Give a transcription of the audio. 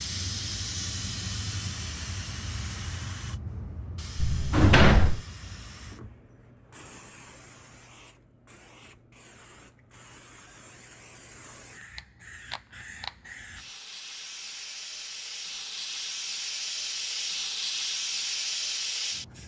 (no speech)